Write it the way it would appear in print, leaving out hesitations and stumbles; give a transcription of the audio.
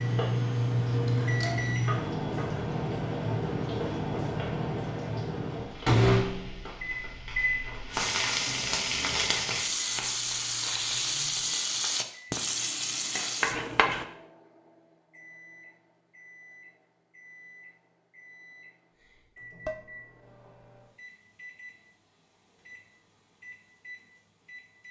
(no speech)